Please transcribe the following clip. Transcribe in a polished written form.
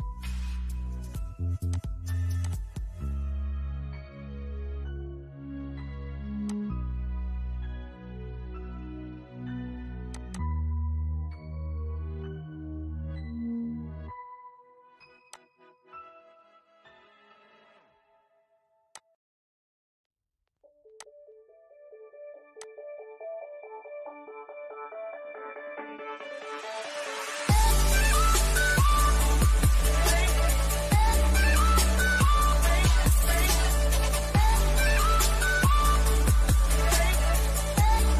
(no speech)